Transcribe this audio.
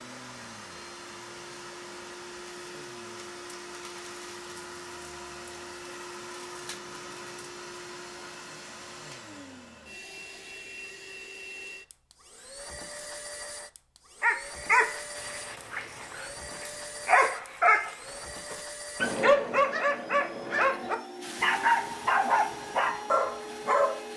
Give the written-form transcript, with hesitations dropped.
(no speech)